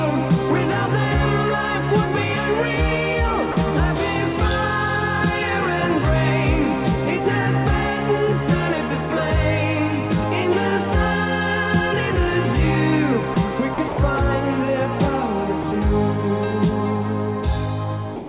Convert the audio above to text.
(no speech)